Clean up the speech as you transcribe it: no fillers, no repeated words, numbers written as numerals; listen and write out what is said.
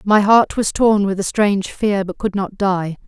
My heart was torn with a strange fear, but could not die.